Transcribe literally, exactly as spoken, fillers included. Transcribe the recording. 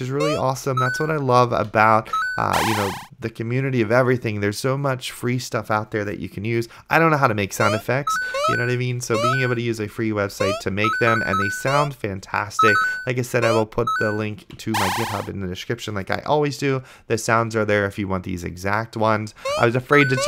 is really awesome. That's what I love about, uh, you know, the community of everything. There's so much free stuff out there that you can use. I don't know how to make sound effects, you know what I mean? So being able to use a free website to make them, and they sound fantastic. Like I said, I will put the link to my GitHub in the description like I always do. The sounds are there if you want these exact ones. I was afraid to